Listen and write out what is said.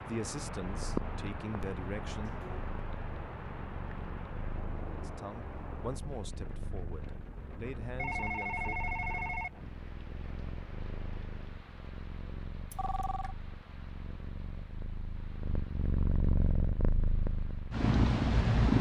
the assistants taking their direction. Tom once more stepped forward, laid hands on the unfortunate.